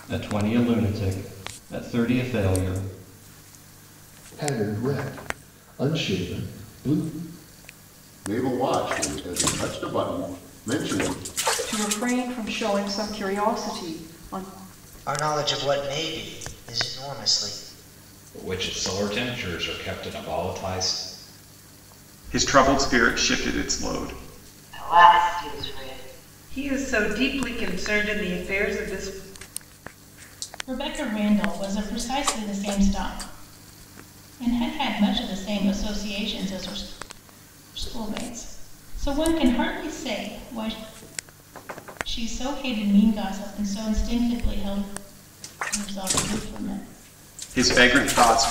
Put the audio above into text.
At 20, a lunatic. At 30, a failure. Haggard red. Unshaven, blue. Mabel watched as he touched a button, mentioning to refrain from showing some curiosity on... Our knowledge of what may be is enormously... Which its solar temperatures are kept in a volatile... His troubled spirit shifted its load. At last he was free. He is so deeply concerned in the affairs of this... Rebecca Randall was of precisely the same stock, and had had much of the same associations as her schoolmates. So one can hardly say why she so hated mean gossip and so instinctively held himself aloof from it. His vagrant thoughts